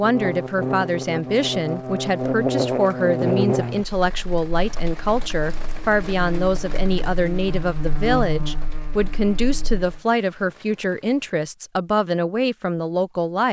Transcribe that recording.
wondered if her father's ambition, which had purchased for her the means of intellectual light and culture, far beyond those of any other native of the village, would conduce to the flight of her future interests above and away from the local life.